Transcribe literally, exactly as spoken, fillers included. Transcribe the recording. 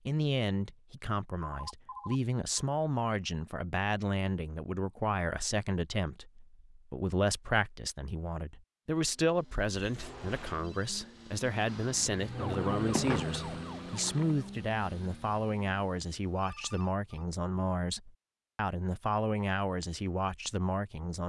In the end, he compromised, leaving a small margin for a bad landing that would require a second attempt, but with less practice than he wanted. There was still a president and a Congress, as there had been a Senate under the Roman Caesars. He smoothed it out in the following hours as he watched the markings on Mars. Out in the following hours as he watched the markings on